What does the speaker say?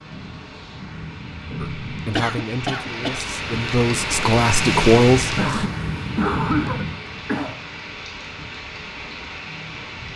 And having entered the lists in those scholastic quarrels,